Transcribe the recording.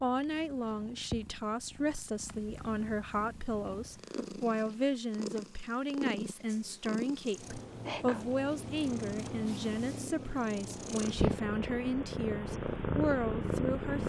All night long she tossed restlessly on her hot pillows, while visions of pounding ice and stirring cake, of Will's anger and Janet's surprise when she found her in tears, whirled through her